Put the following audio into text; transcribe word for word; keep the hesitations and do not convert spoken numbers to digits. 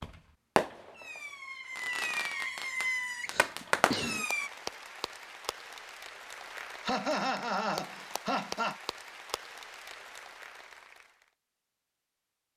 (no speech)